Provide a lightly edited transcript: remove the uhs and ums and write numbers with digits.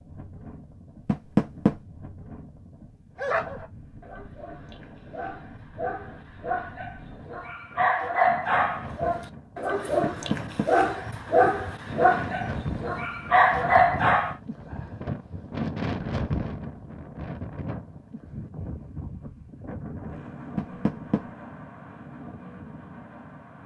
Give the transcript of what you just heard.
(no speech)